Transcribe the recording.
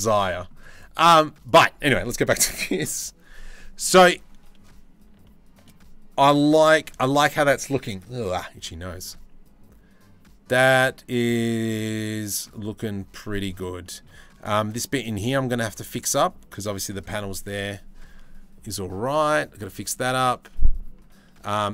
Xayah. But anyway, let's get back to this. So I like how that's looking. Ugh, itchy nose. That is looking pretty good. This bit in here I'm going to have to fix up because obviously the panels there is all right. I've got to fix that up.